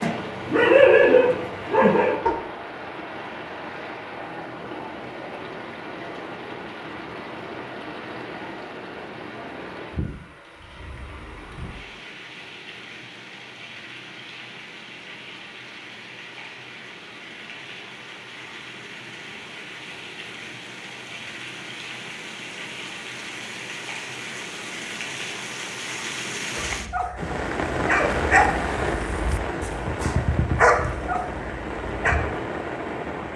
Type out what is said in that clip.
(no speech)